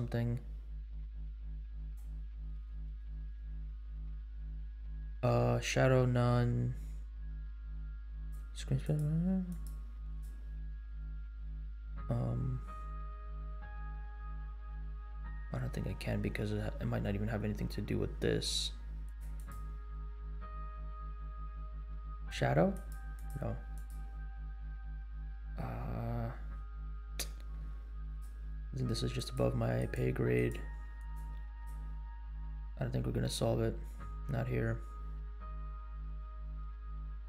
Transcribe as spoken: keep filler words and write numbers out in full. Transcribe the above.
something. Uh, shadow none. Screen split. Um, I don't think I can because it, it might not even have anything to do with this. Shadow? No. Uh, I think this is just above my pay grade. I don't think we're gonna solve it. Not here.